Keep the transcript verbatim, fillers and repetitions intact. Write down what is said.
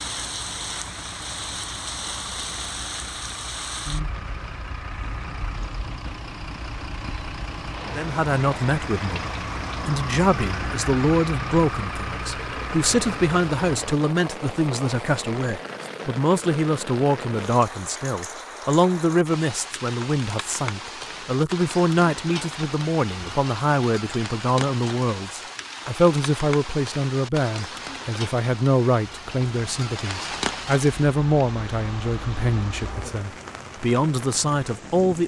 Then had I not met with me, and Jabin is the Lord of broken things, who sitteth behind the house to lament the things that are cast away, but mostly he loves to walk in the dark and still, along the river mists when the wind hath sunk, a little before night meeteth with the morning upon the highway between Pagana and the worlds. I felt as if I were placed under a ban, as if I had no right to claim their sympathies, as if never more might I enjoy companionship with them. Beyond the sight of all the